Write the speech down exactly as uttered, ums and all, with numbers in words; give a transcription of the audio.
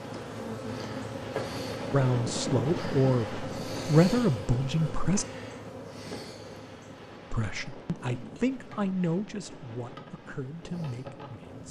round slope, or rather a bulging press depression. I think I know just what occurred to make